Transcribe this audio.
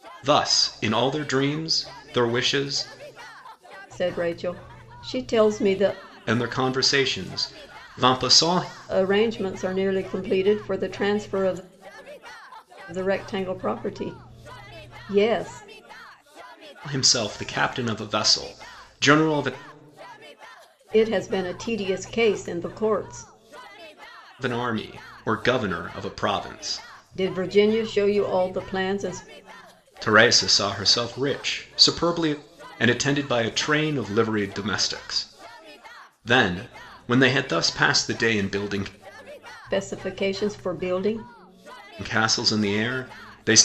Thus, in all their dreams, their wishes, said Rachel. She tells me that, and their conversations, Vimpassant, arrangements are nearly completed for the transfer of the rectangle property. Yes. Himself the captain of a vessel, general of it has been a tedious case in the courts. Of an army, or governor of a province. Did Virginia show you all the plans? Teresa saw herself rich, superbly, and attended by a train of liveried domestics. Then, when they had thus passed the day in building specifications for building castles in the air,